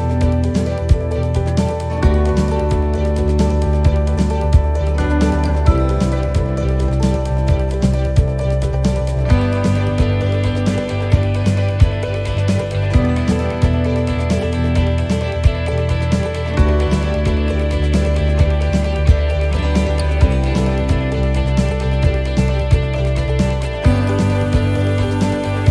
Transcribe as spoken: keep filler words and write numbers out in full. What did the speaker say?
(no speech)